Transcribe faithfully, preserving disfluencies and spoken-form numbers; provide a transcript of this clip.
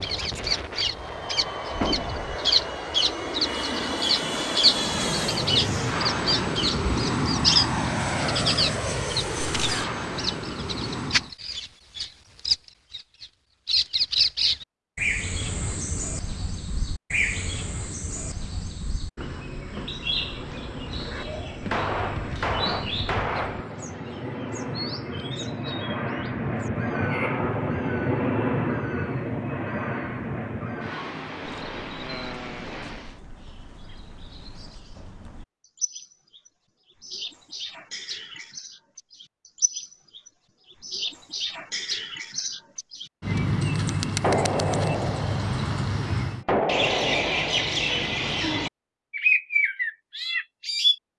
(no speech)